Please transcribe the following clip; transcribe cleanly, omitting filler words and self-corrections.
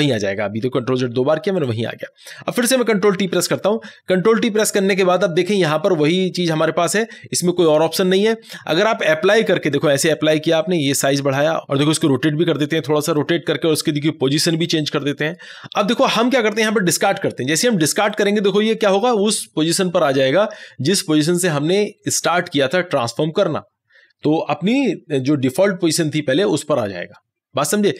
वहीं आ जाएगा। अभी तो कंट्रोल Z 2 बार किया मैंने, वहीं आ गया। अब फिर से मैं कंट्रोल T प्रेस करता हूं। कंट्रोल T प्रेस करने के बाद अब देखें यहां पर वही चीज हमारे पास है, इसमें कोई और ऑप्शन नहीं है। अगर आप अप्लाई करके देखो, ऐसे अप्लाई किया आपने, ये साइज बढ़ाया और देखो इसको रोटेट भी कर देते हैं, थोड़ा सा रोटेट करके और उसकी देखिए पोजीशन भी चेंज कर देते हैं। अब देखो हम क्या करते हैं, यहां पर डिस्कार्ड करते हैं। जैसे हम डिस्कार्ड करेंगे देखो ये क्या होगा, उस पोजीशन पर आ जाएगा जिस पोजीशन से हमने स्टार्ट किया था ट्रांसफॉर्म करना। तो अपनी जो डिफॉल्ट पोजीशन थी पहले उस पर आ जाएगा। बात समझे?